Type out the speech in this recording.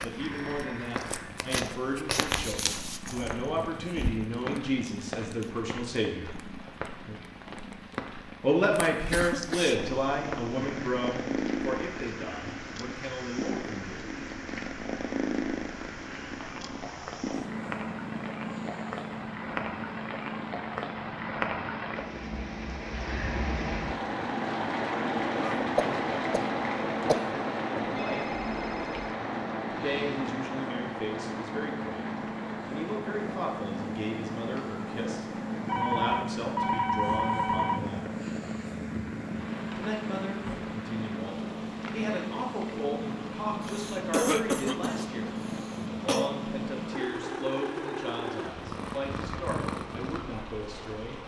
But even more than that, I encourage church children who have no opportunity in knowing Jesus as their personal Savior. Oh, let my parents live till I, a woman, grow, for if they die, one can only hope for me. His usually merry face was very quiet, and he looked very thoughtful as he gave his mother her kiss and allowed himself to be drawn upon the ladder. "Tonight, Mother," continued Walter, "he had an awful cold and coughed just like our Harry did last year." Long pent-up tears flowed from the child's eyes. Like his daughter, I would not go astray,